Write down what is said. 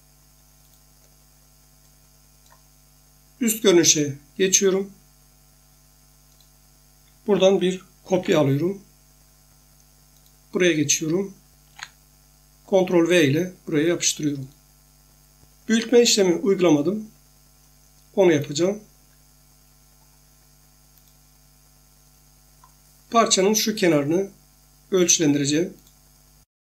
Üst görünüşe geçiyorum. Buradan bir kopya alıyorum. Buraya geçiyorum. Ctrl V ile buraya yapıştırıyorum. Büyütme işlemi uygulamadım. Onu yapacağım. Parçanın şu kenarını ölçülendireceğim.